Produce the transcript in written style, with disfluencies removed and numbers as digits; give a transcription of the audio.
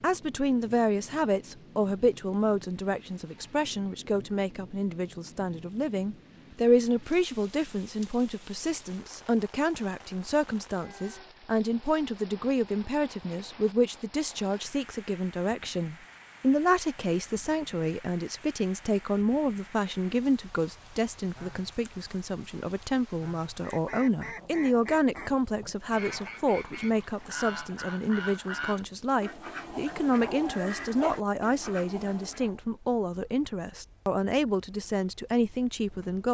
As between the various habits, or habitual modes and directions of expression which go to make up an individual's standard of living, there is an appreciable difference in point of persistence under counteracting circumstances, and in point of the degree of imperativeness with which the discharge seeks a given direction. In the latter case the sanctuary and its fittings take on more of the fashion given to goods destined for the conspicuous consumption of a temporal master or owner. In the organic complex of habits of thought which make up the substance of an individual's conscious life, the economic interest does not lie isolated and distinct from all other interests, or unable to descend to anything cheaper than gold.